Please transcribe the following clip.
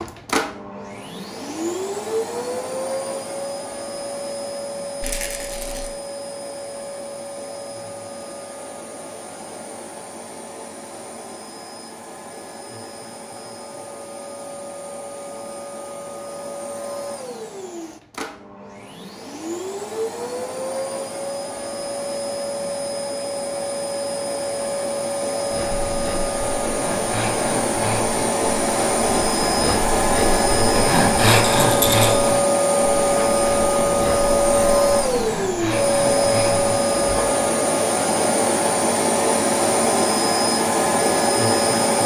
(no speech)